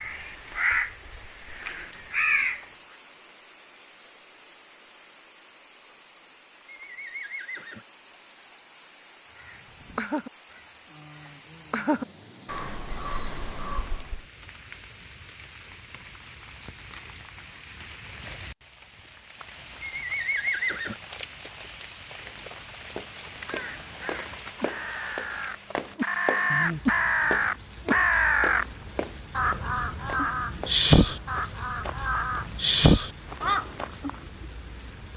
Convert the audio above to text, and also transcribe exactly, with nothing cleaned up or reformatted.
Shh. Shh.